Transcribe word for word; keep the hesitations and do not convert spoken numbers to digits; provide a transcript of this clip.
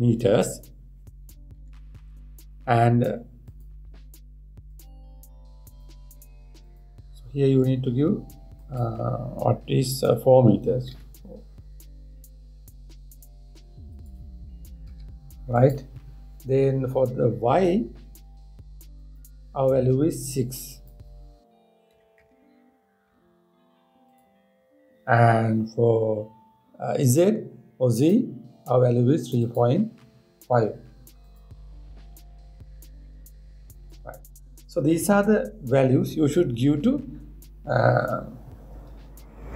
meters, and uh, so here you need to give uh, what is uh, four meters, right? Then for the y, our value is six, and for uh, z or z, our value is three point five. Right. So these are the values you should give to uh,